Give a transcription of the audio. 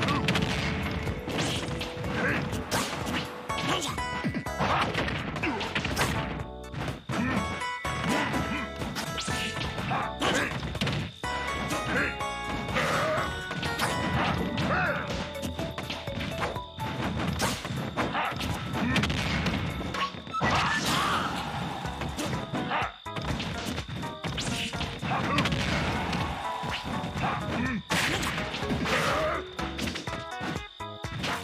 (no speech)